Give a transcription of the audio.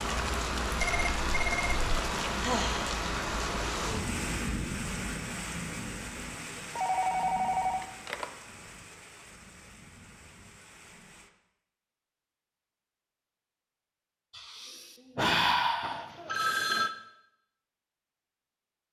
(no speech)